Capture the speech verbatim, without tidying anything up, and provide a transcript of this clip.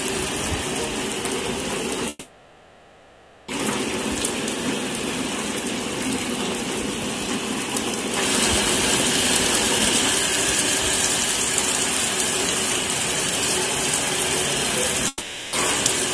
(no speech)